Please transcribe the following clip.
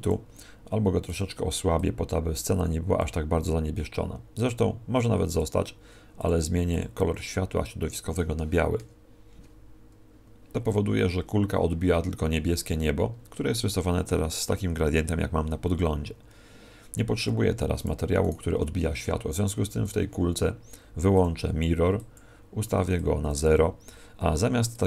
albo go troszeczkę osłabię po to, aby scena nie była aż tak bardzo zaniebieszczona. Zresztą może nawet zostać, ale zmienię kolor światła środowiskowego na biały. To powoduje, że kulka odbija tylko niebieskie niebo, które jest rysowane teraz z takim gradientem, jak mam na podglądzie. Nie potrzebuję teraz materiału, który odbija światło, w związku z tym w tej kulce wyłączę mirror, ustawię go na 0, a zamiast